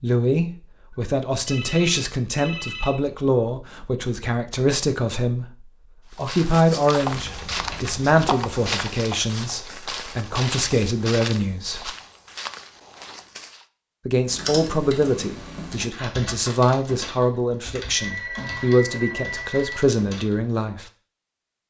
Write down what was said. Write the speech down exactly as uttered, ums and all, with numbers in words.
Louis, with that ostentatious contempt of public law which was characteristic of him, occupied Orange, dismantled the fortifications, and confiscated the revenues. Against all probability he should happen to survive this horrible infliction, he was to be kept close prisoner during life.